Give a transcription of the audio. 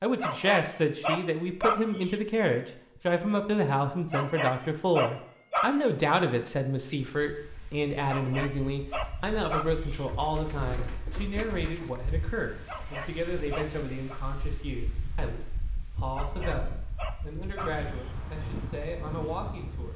I would suggest," said she, "that we put him into the carriage, drive him up to the house, and send for Dr. Fuller." "I've no doubt of it," said Miss Seyffert, and added amazingly, "I'm out for birth control all the time." She narrated what had occurred, and together they bent over the unconscious youth. Paul Savelli, an undergraduate, I should say, on a walking tour.